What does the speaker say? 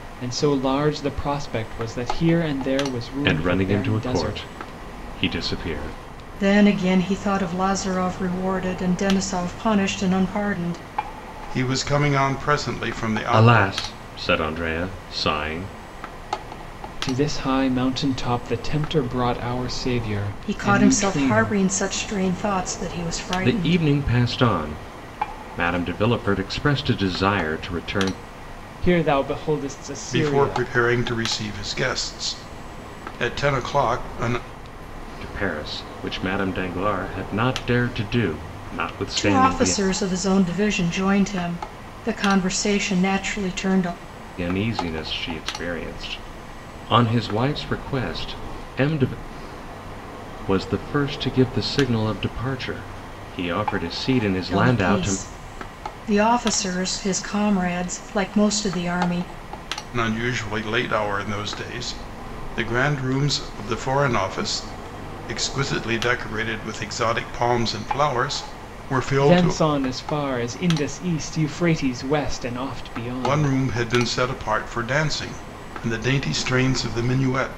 and so large the prospect was that here and there was room and running into a court, he disappeared. Then again he thought of Lazarov rewarded and Denisov punished and unpardoned. He was coming on presently from the opera. Alas, said Andrea, sighing. To this high mountain top the tempter brought our Saviour. He caught himself harboring such strange thoughts that he was frightened. The evening passed on. Madame de Villefort expressed a desire to return. Here thou beholdest Assyria. Before preparing to receive his guests. At 10 o'clock, to Paris, which Madame Danglars had not dared to do, notwithstanding. 2 officers of his own division joined him. The conversation naturally turned on the uneasiness she experienced. On his wife's request, M. de was the first to give the signal of departure. He offered his seat in his landau to... The officers, his comrades, like most of the army, an unusually late hour in those days, the grand rooms of the Foreign Office, exquisitely decorated with exotic palms and flowers, were filled thence on as far as Indus east, Euphrates west, and oft beyond. One room had been set apart for dancing, and the dainty strains of the minuet